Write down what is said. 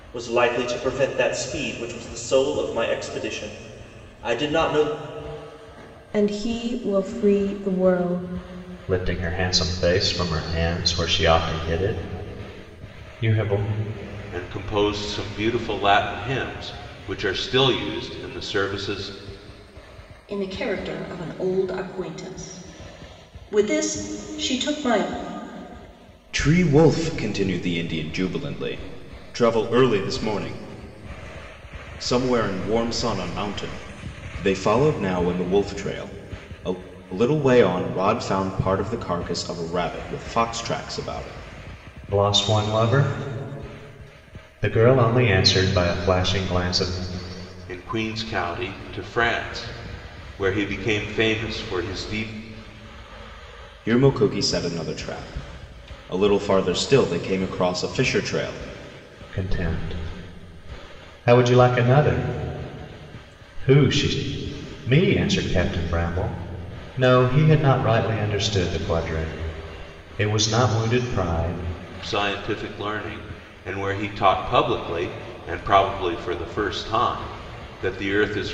was likely to prevent that speed which was the soul of my expedition. I did not know... And he will free the world. Lifting her handsome face from her hands where she often hid it. You Hybel. And composed some beautiful Latin hymns, which are still used in the services. In the character of an old acquaintance. With this, she took my... Tree Wolf, continued the Indian jubilantly. Traveled early this morning. Somewhere in warm sun on mountain. They followed now in the wolf trail. A little way on, Rod found part of the carcass of a rabbit with fox tracks about it. Lost one lover? The girl only answered by a flashing glance of... In Queen's County to France, where he became famous for his deep... Here Mukoki set another trap. A little farther still, they came across a fisher trail. Contempt. How would you like another? Who, she... Me, answered Captain Bramble. No, he had not rightly understood the quadrille. It was not wounded pride, scientific learning, and where he taught publicly, and probably for the first time, that the earth is